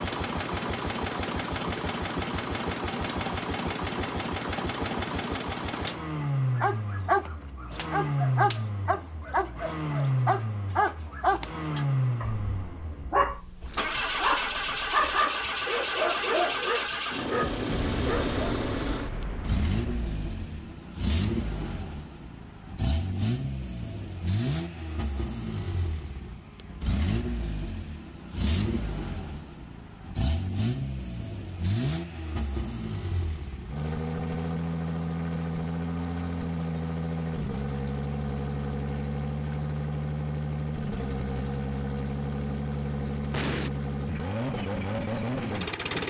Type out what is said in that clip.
(no speech)